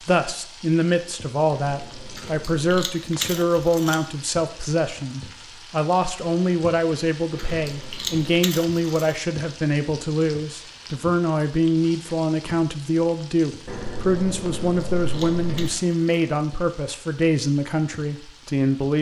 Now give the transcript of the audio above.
Thus, in the midst of all that, I preserved a considerable amount of self-possession. I lost only what I was able to pay, and gained only what I should have been able to lose. De Verneuil being needful on account of the old Duke, Prudence was one of those women who seem made on purpose for days in the country.